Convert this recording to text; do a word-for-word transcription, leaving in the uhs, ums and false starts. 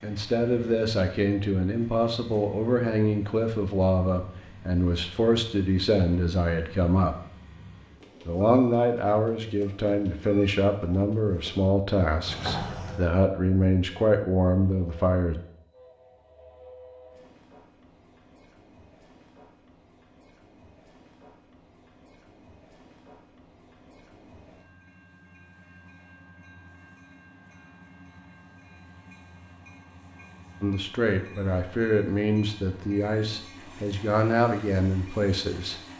Instead of this, I came to an impossible overhanging cliff of lava and was forced to descend as I had come up. The long night hours give time to finish up a number of small tasks. The hut remains quite warm, though the fire is on the straight, but I fear it means that the ice has gone out again in places.